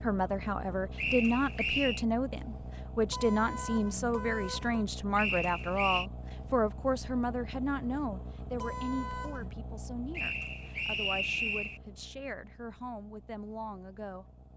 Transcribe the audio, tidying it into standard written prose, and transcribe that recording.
Her mother, however, did not appear to know them, which did not seem so very strange to Margaret after all, for of course her mother had not known there were any poor people so near, otherwise she would have shared her home with them long ago.